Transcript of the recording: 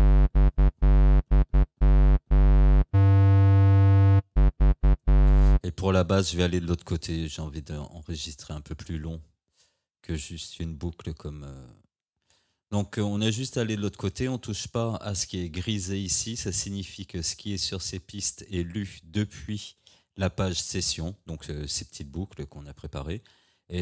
Et pour la basse, je vais aller de l'autre côté. J'ai envie d'enregistrer un peu plus long que juste une boucle comme... Donc on est juste allé de l'autre côté, on ne touche pas à ce qui est grisé ici. Ça signifie que ce qui est sur ces pistes est lu depuis la page session, donc ces petites boucles qu'on a préparées.